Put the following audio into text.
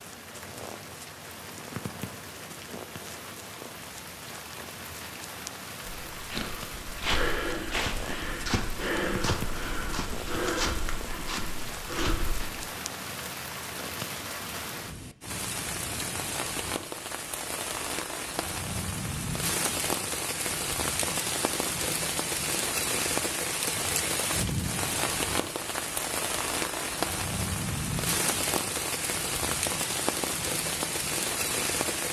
(no speech)